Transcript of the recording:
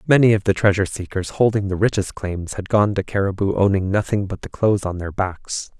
Many of the treasure seekers holding the richest claims had gone to Caribou owning nothing but the clothes on their backs.